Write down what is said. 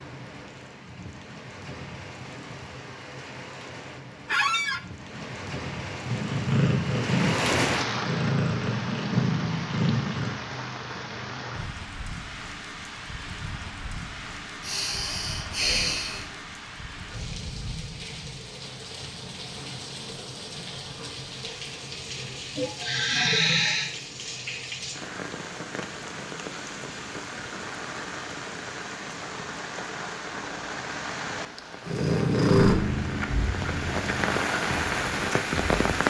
(no speech)